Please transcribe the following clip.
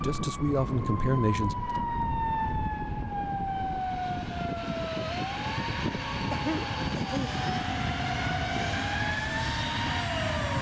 Just as we often compare nations.